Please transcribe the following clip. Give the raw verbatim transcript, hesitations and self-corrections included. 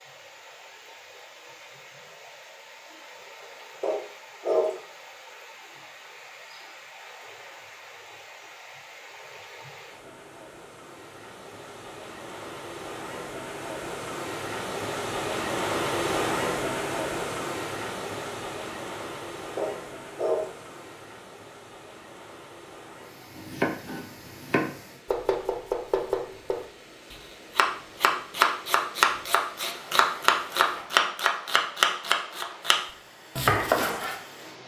(no speech)